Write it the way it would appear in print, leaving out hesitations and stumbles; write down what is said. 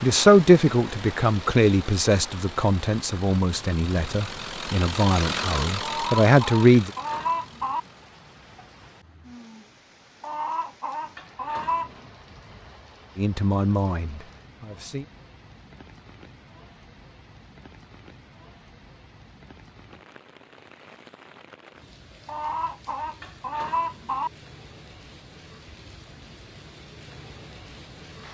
It is so difficult to become clearly possessed of the contents of almost any letter in a violent hurry that I had to read. Into my mind. I've seen